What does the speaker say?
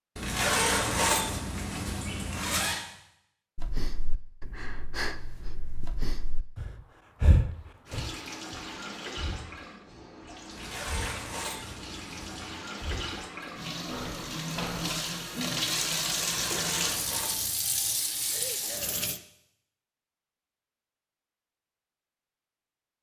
(no speech)